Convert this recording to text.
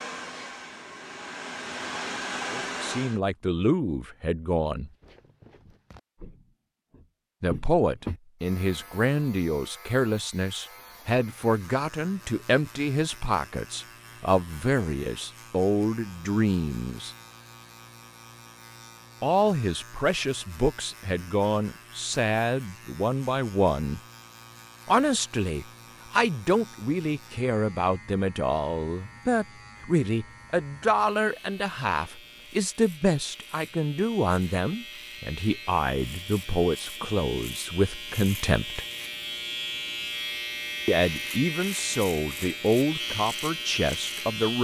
It seemed like the Louvre had gone. The poet, in his grandiose carelessness, had forgotten to empty his pockets of various old dreams. All his precious books had gone sad one by one. Honestly, I don't really care about them at all. But really, $1.50 is the best I can do on them. And he eyed the poet's clothes with contempt. He had even sold the old copper chest of the